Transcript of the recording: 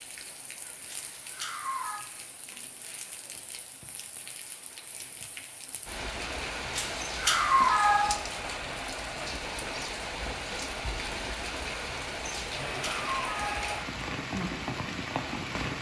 (no speech)